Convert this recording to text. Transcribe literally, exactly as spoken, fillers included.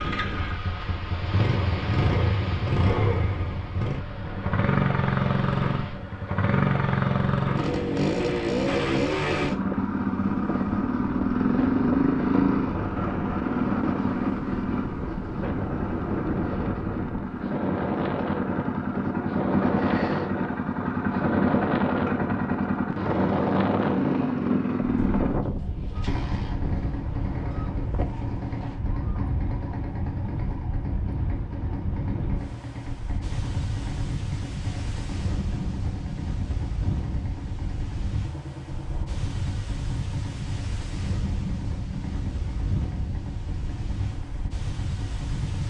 (no speech)